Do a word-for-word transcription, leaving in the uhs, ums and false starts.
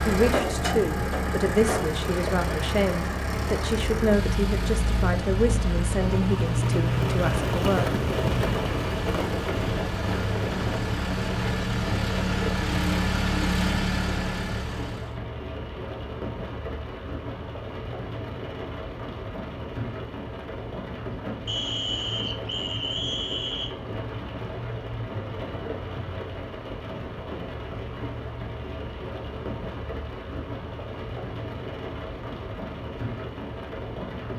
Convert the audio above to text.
He wished, too, but of this wish he was rather ashamed, that she should know that he had justified her wisdom in sending Higgins to to ask for work.